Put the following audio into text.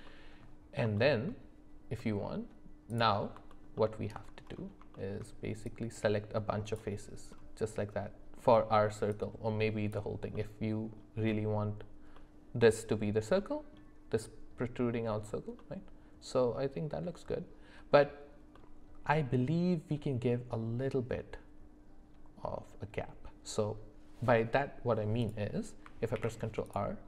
And then if you want, now what we have to do is basically select a bunch of faces just like that for our circle, or maybe the whole thing. If you really want this to be the circle, this protruding out circle, right? So I think that looks good, but I believe we can give a little bit of a gap. So by that, what I mean is, if I press Ctrl R,